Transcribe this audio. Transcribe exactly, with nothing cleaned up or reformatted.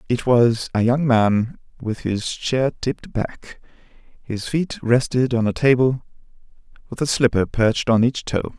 It was a young man with his chair tipped back. His feet rested on a table, with a slipper perched on each toe.